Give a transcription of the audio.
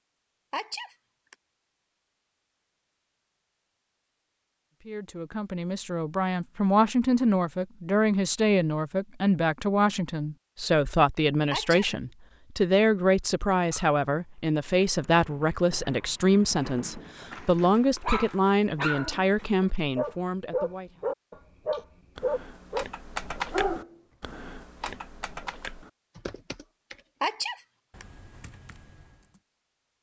Appeared to accompany Mr. O'Brien from Washington to Norfolk during his stay in Norfolk and back to Washington. So thought the administration. To their great surprise, however, in the face of that reckless and extreme sentence, the longest picket line of the entire campaign formed at the White House.